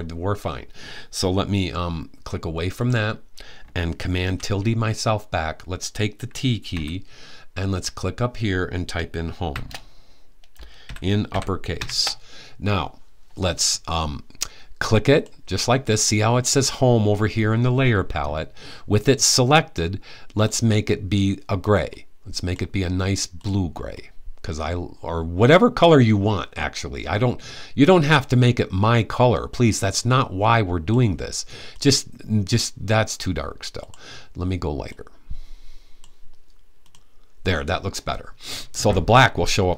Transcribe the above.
we're fine. So let me click away from that and Command tilde myself back. Let's take the T key and let's click up here and type in home in uppercase. Now let's click it just like this. See how it says home over here in the layer palette? With it selected, let's make it be a gray. Let's make it be a nice blue gray, or whatever color you want, actually. You don't have to make it my color, please. That's not why we're doing this. Just that's too dark still. Let me go lighter. There, that looks better. So the black will show up